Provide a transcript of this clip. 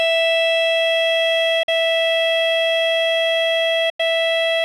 (no speech)